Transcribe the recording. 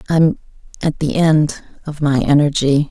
I'm at the end of my energy.